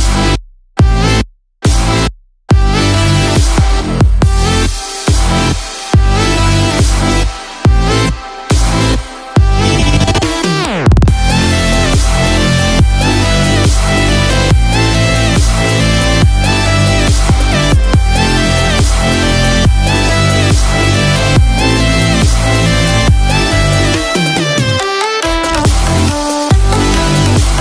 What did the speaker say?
(no speech)